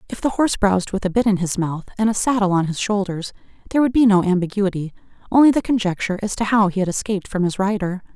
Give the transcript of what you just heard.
If the horse browsed with a bit in his mouth and a saddle on his shoulders, there would be no ambiguity, only the conjecture as to how he had escaped from his rider.